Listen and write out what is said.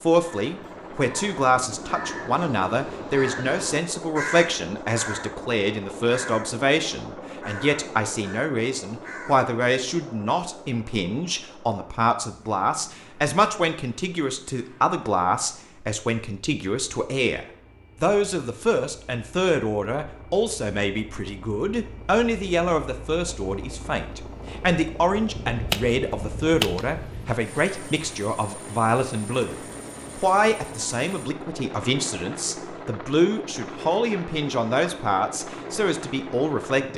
Fourthly, where two glasses touch one another, there is no sensible reflection, as was declared in the first observation, and yet I see no reason why the rays should not impinge on the parts of glass as much when contiguous to other glass as when contiguous to air. Those of the first and third order also may be pretty good, only the yellow of the first order is faint, and the orange and red of the third order have a great mixture of violet and blue. Why, at the same obliquity of incidence, the blue should wholly impinge on those parts so as to be all reflected